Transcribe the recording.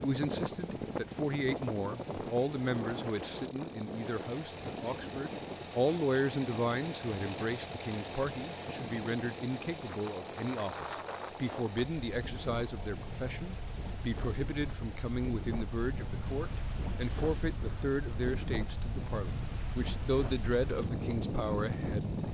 It was insisted that 48 more, with all the members who had sitten in either house at Oxford, all lawyers and divines who had embraced the king's party, should be rendered incapable of any office, be forbidden the exercise of their profession, be prohibited from coming within the verge of the court, and forfeit the third of their estates to the Parliament, which, though the dread of the king's power had